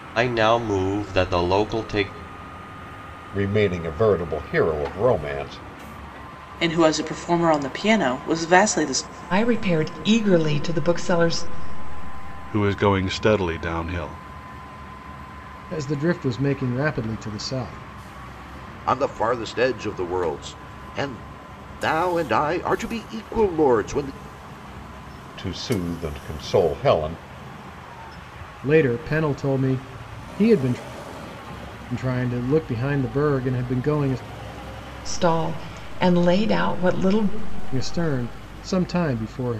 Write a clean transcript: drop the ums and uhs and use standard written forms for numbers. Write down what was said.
I now move that the local take... remaining a veritable hero of romance. And who as a performer on the piano was vastly the... I repaired eagerly to the bookseller's... who is going steadily downhill. As the drift was making rapidly to the south. On the farthest edge of the worlds, and thou and I are to be equal lords when the... To soothe and console Helen. Later, Pennell told me he had been trying to look behind the berg and had been going stall and laid out what little astern some time before